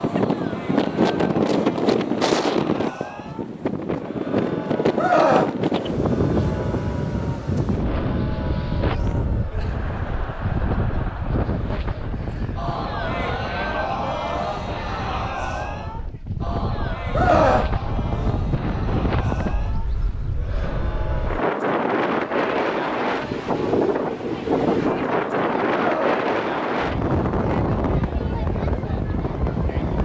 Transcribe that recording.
(no speech)